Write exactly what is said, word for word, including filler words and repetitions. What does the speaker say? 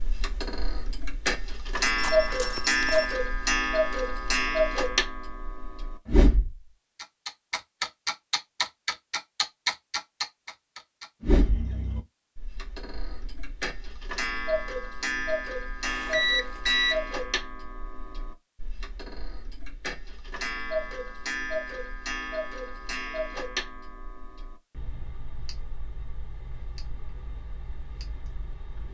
(no speech)